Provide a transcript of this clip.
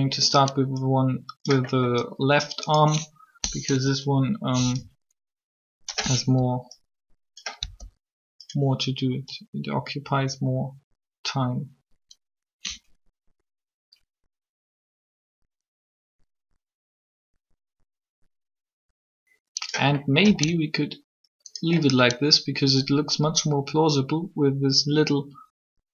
going to start with the one with the left arm, because this one has more to do. It occupies more time. And maybe we could leave it like this, because it looks much more plausible with this little